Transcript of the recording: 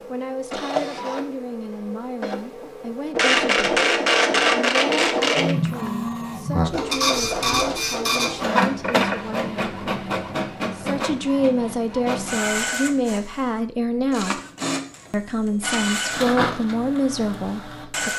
When I was tired of wandering and admiring, I went into it, and there I had a dream. Such a dream as Alice had when she went into one. Such a dream as I dare say you may have had ere now. Your common sense grow up the more miserable, the